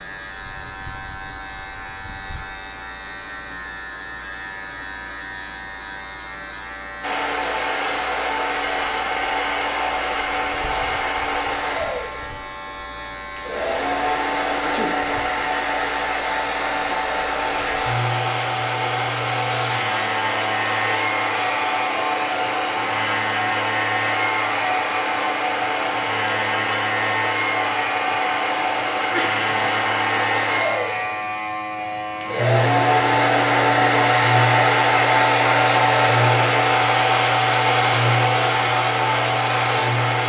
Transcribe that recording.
(no speech)